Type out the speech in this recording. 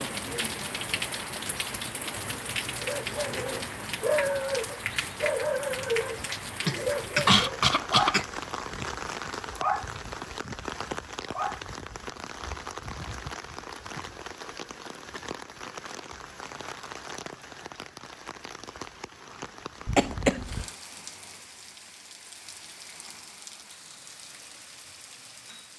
(no speech)